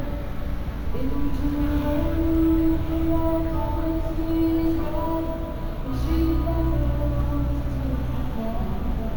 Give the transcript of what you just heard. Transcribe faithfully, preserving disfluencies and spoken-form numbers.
(no speech)